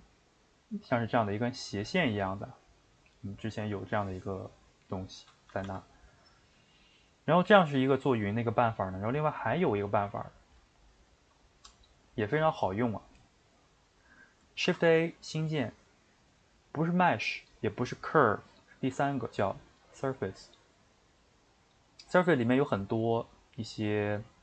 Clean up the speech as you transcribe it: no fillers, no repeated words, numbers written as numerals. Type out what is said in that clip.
像是这样的一根斜线一样的，之前有这样的一个东西在那。然后这样是一个做云的一个办法呢，然后另外还有一个办法也非常好用啊。Shift A 新键，不是 Mesh 也不是 Curve， 第三个叫 Surface。Surface 里面有很多一些